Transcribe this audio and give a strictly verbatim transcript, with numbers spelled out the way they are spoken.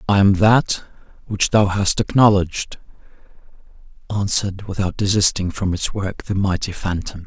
I am that which thou hast acknowledged, answered without desisting from its work the mighty phantom.